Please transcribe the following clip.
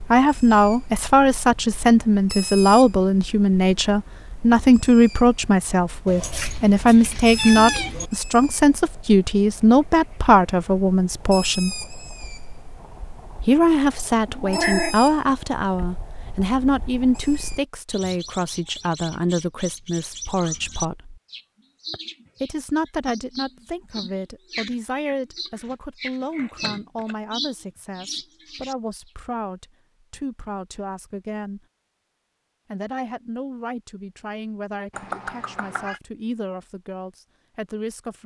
I have now, as far as such a sentiment is allowable in human nature, nothing to reproach myself with, and if I mistake not, a strong sense of duty is no bad part of a woman's portion. Here I have sat waiting hour after hour, and have not even 2 sticks to lay across each other under the Christmas porridge pot. It is not that I did not think of it, or desire it as what could alone crown all my other success, but I was proud, too proud to ask again, and that I had no right to be trying whether I could attach myself to either of the girls, at the risk of